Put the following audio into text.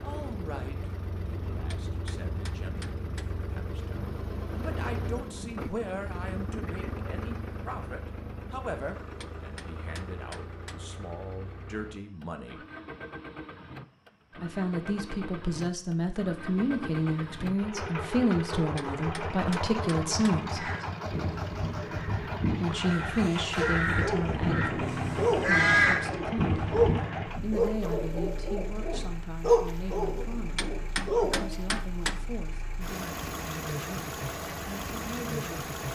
All right, at last said the gentleman from Hammerstone, but I don't see where I am to make any profit. However, and he handed out the small, dirty money. I found that these people possess the method of communicating their experience and feelings to one another by articulate sounds. When she had finished, she gave the guitar to Agatha. In the day, I believed, he worked sometimes for a neighboring farmer, because he often went forth and